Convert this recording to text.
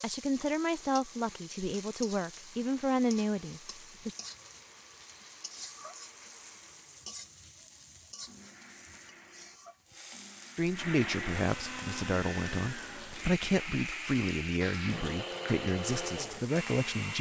I should consider myself lucky to be able to work, even for an annuity. Strange nature, perhaps, Mr. Dartle went on, but I can't breathe freely in the air you breathe, credit your existence to the recollection of